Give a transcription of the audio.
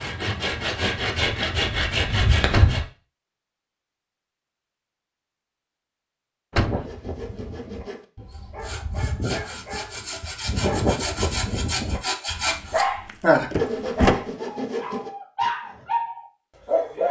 Ah.